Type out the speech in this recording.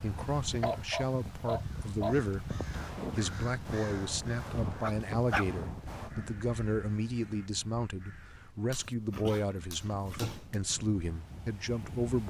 In crossing a shallow part of the river, his black boy was snapped up by an alligator, but the governor immediately dismounted, rescued the boy out of his mouth, and slew him. He had jumped overboard